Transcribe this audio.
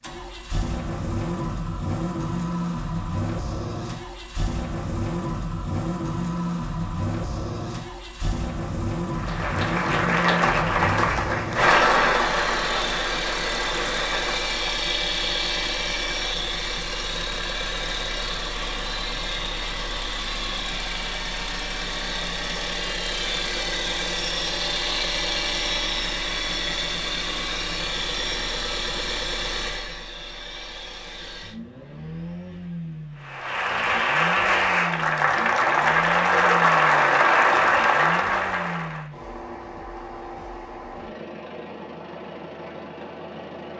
(no speech)